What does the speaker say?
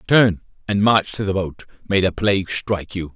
Turn and march to the boat. May the plague strike you.